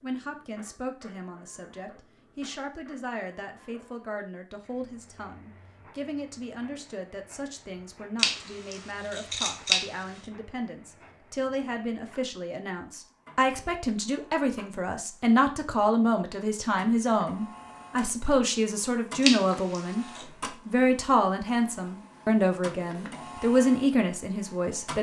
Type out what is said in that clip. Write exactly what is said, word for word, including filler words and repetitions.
When Hopkins spoke to him on the subject, he sharply desired that faithful gardener to hold his tongue, giving it to be understood that such things were not to be made matter of talk by the Allington dependents till they had been officially announced. "I expect him to do everything for us, and not to call a moment of his time his own. I suppose she is a sort of Juno of a woman, very tall and handsome." Turned over again. There was an eagerness in his voice that